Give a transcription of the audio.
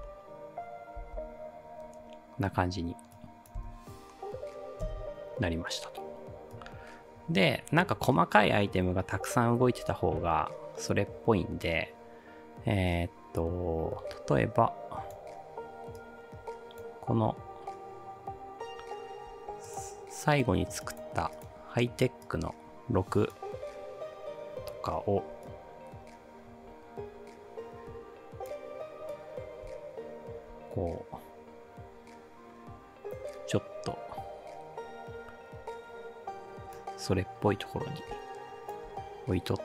な感じになりましたと。で、なんか細かいアイテムがたくさん動いてた方がそれっぽいんで、例えば、この最後に作ったハイテックの6とかをこうちょっとそれっぽいところに置いとっ